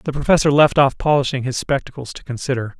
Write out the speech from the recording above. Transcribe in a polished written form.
The professor left off polishing his spectacles to consider.